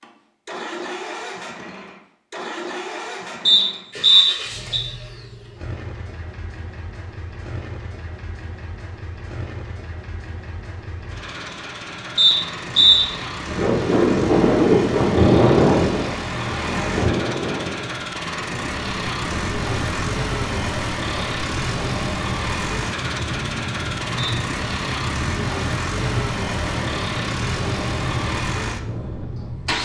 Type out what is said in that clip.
(no speech)